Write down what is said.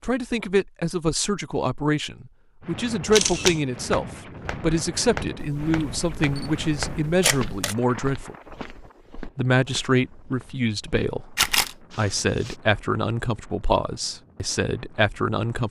Try to think of it as of a surgical operation, which is a dreadful thing in itself, but is accepted in lieu of something which is immeasurably more dreadful. The magistrate refused bail. I said after an uncomfortable pause.